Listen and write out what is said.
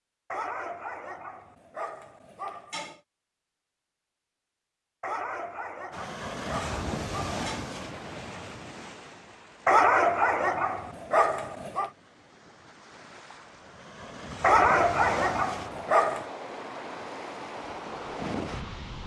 (no speech)